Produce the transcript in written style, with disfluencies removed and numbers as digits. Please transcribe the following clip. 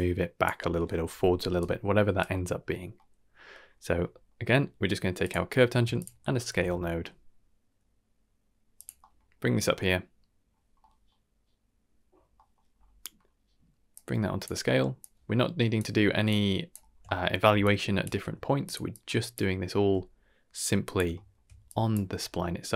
move it back a little bit or forwards a little bit, whatever that ends up being. So again, we're just going to take our curve tangent and a scale node. Bring this up here. Bring that onto the scale. We're not needing to do any evaluation at different points. We're just doing this all simply on the spline itself.